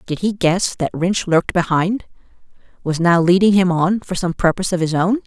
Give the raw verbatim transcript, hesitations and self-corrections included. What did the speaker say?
Did he guess that Wrench lurked behind, was now leading him on for some purpose of his own?